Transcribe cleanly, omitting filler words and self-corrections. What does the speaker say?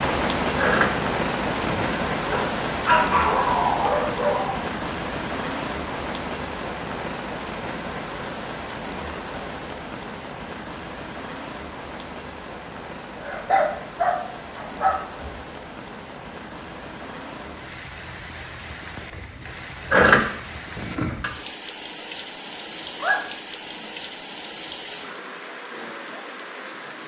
(no speech)